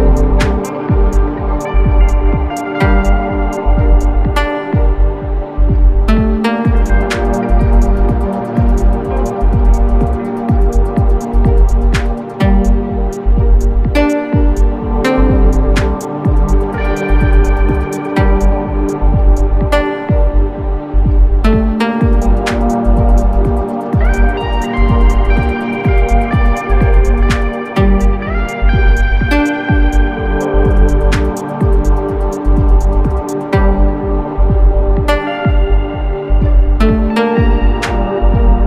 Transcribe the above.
(no speech)